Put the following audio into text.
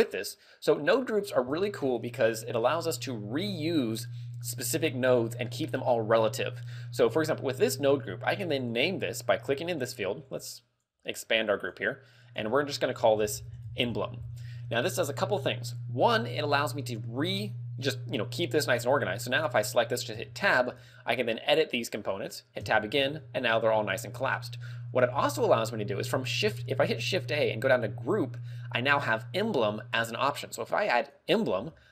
with this. So node groups are really cool because it allows us to reuse specific nodes and keep them all relative. So for example, with this node group, I can then name this by clicking in this field. Let's expand our group here, and we're just going to call this emblem. Now this does a couple things. One, it allows me to keep this nice and organized. So now if I select this, just hit tab, I can then edit these components, hit tab again, and now they're all nice and collapsed. What it also allows me to do is if I hit Shift A and go down to group, I now have emblem as an option. So if I add emblem,